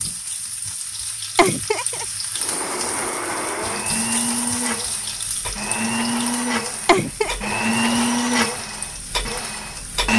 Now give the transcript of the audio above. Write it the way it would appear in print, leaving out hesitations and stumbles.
(no speech)